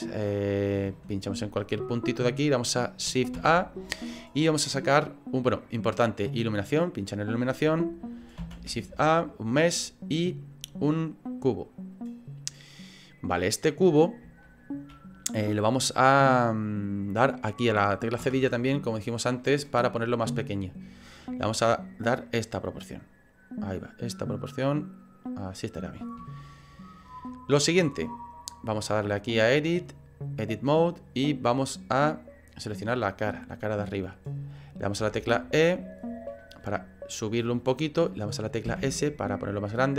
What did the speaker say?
pinchamos en cualquier puntito de aquí, damos a Shift A y vamos a sacar un, bueno, importante, iluminación, pinchar en la iluminación, Shift A, un mesh y un cubo. Vale, este cubo lo vamos a dar aquí a la tecla cedilla también, como dijimos antes, para ponerlo más pequeño. Le vamos a dar esta proporción. Ahí va, esta proporción, así estará bien. Lo siguiente, vamos a darle aquí a Edit Mode y vamos a seleccionar la cara de arriba. Le damos a la tecla E para subirlo un poquito, le damos a la tecla S para ponerlo más grande.